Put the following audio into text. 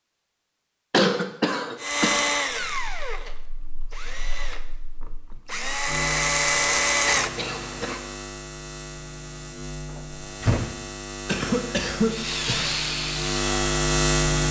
(no speech)